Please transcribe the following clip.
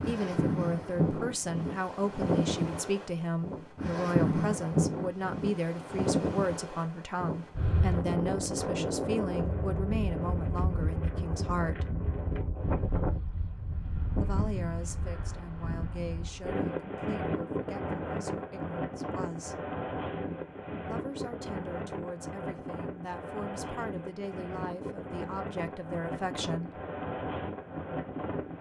Even if it were a third person, how openly she would speak to him, the royal presence would not be there to freeze her words upon her tongue, and then no suspicious feeling would remain a moment longer in the king's heart. La Valliera's fixed and wild gaze showed how complete her forgetfulness or ignorance was. Lovers are tender towards everything that forms part of the daily life of the object of their affection.